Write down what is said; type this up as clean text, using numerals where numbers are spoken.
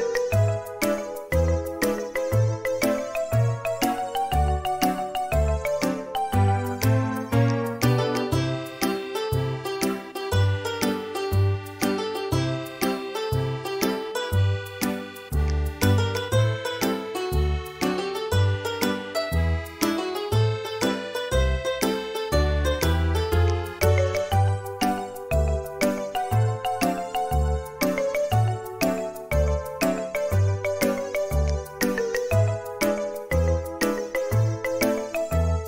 (no speech)